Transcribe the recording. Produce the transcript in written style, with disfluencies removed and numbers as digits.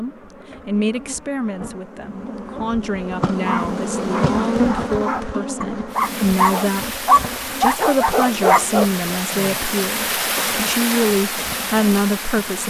and made experiments with them, conjuring up now this longed-for person, and now that, just for the pleasure of seeing them as they appeared, which usually had another purpose